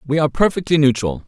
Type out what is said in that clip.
We are perfectly neutral.